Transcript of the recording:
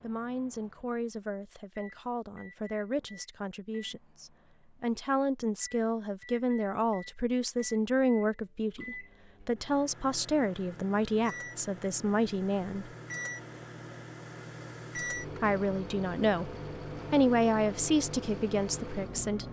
The mines and quarries of earth have been called on for their richest contributions, and talent and skill have given their all to produce this enduring work of beauty that tells posterity of the mighty acts of this mighty man. I really do not know. Anyway, I have ceased to kick against the pricks and